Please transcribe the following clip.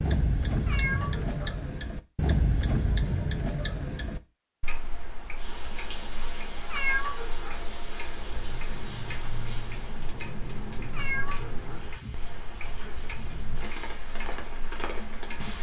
(no speech)